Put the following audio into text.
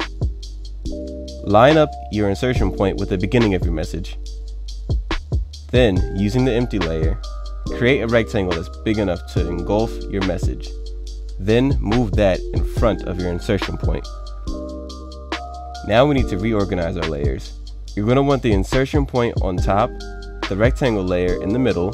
Line up your insertion point with the beginning of your message. Then, using the empty layer, create a rectangle that's big enough to engulf your message. Then move that in front of your insertion point. Now we need to reorganize our layers. You're going to want the insertion point on top, the rectangle layer in the middle,